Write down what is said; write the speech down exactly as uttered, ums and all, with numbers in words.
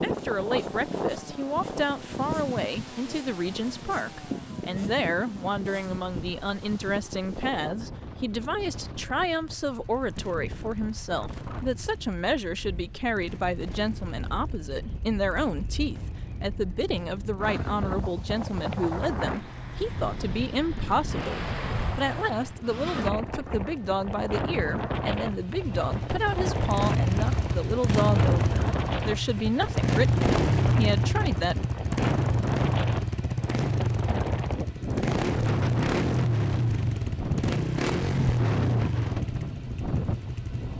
After a late breakfast, he walked out far away into the Regent's Park, and there, wandering among the uninteresting paths, he devised triumphs of oratory for himself. That such a measure should be carried by the gentlemen opposite, in their own teeth, at the bidding of the right honourable gentleman who led them, he thought to be impossible. But at last the little dog took the big dog by the ear, and then the big dog put out his paw and knocked the little dog over. There should be nothing written. He had tried that